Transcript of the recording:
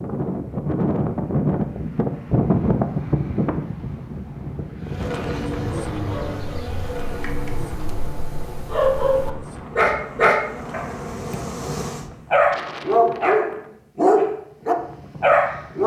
(no speech)